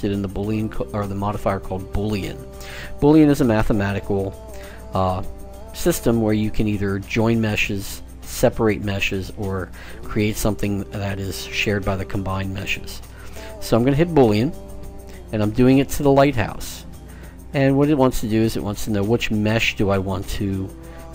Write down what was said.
in the Boolean or the modifier called Boolean. Boolean is a mathematical system where you can either join meshes, separate meshes, or create something that is shared by the combined meshes. So I'm going to hit Boolean, and I'm doing it to the lighthouse. And what it wants to do is it wants to know which mesh do I want to